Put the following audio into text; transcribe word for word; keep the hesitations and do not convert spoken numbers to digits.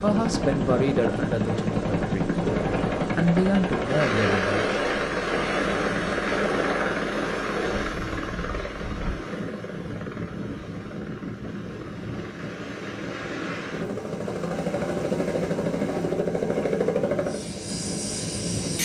Her husband buried her under the juniper tree and began to cry very much.